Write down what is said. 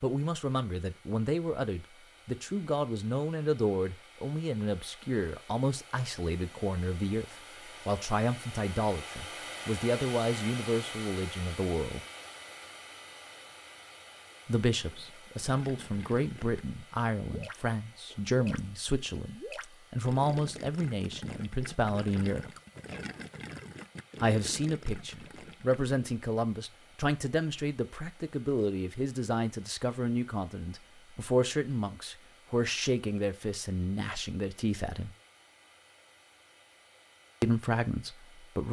But we must remember that when they were uttered, the true God was known and adored only in an obscure, almost isolated corner of the earth, while triumphant idolatry was the otherwise universal religion of the world. The bishops, assembled from Great Britain, Ireland, France, Germany, Switzerland, and from almost every nation and principality in Europe. I have seen a picture representing Columbus trying to demonstrate the practicability of his design to discover a new continent before certain monks who are shaking their fists and gnashing their teeth at him. In fragments,